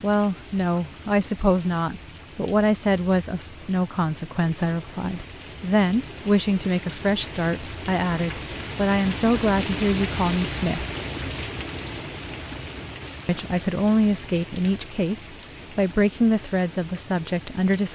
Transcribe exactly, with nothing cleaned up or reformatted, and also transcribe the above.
Well, no, I suppose not. But what I said was of no consequence, I replied. Then, wishing to make a fresh start, I added, but I am so glad to hear you call me Smith. Which I could only escape in each case by breaking the threads of the subject under discussion